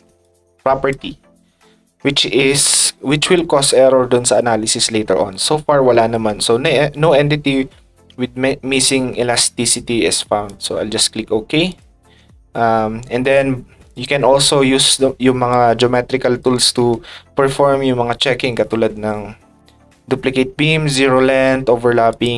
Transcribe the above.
property which will cause error dun sa analysis later on. So far wala naman. So no entity with missing elasticity is found. So I'll just click OK. And then you can also use yung mga geometrical tools to perform yung mga checking katulad ng duplicate beam, zero length, overlapping,